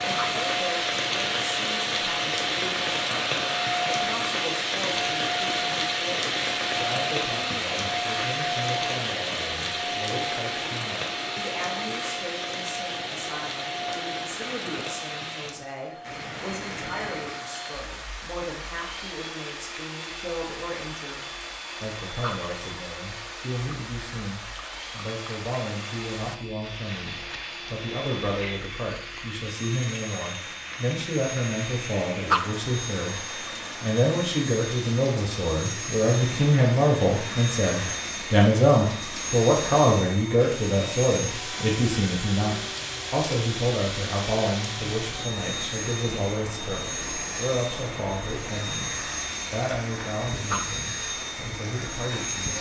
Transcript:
However, there seems to have this really impossible force when it keeps moving forward. That's exactly right. Vision is more polarizing. Both sides can win. The administrative insane asylum in the facility in San Jose was entirely destroyed, more than half the inmates being killed or injured. Oklahoma once again. He will need to be soon. But for Vaughn, he will not be long standing. But the other brother will depart. We shall see him no more. Then she let her mantle fall that was richly furred, and then was she girt with a noble sword, whereof the king had marvel, and said, Damosel, for what cause are ye girt with that sword? It beseemeth you not. Also he told Arthur how Balin, the worshipful knight, shall give the dweller a stroke, whereof shall fall great penitence. That I make valiant mention. And so he departed from the